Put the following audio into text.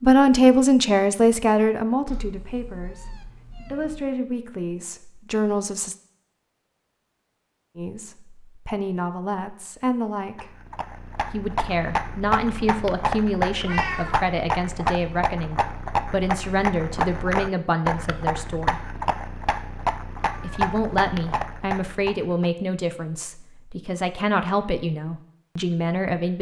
But on tables and chairs lay scattered a multitude of papers, illustrated weeklies, journals of societies, penny novelettes, and the like. He would care, not in fearful accumulation of credit against a day of reckoning, but in surrender to the brimming abundance of their store. If you won't let me, I am afraid it will make no difference, because I cannot help it, you know. Manner of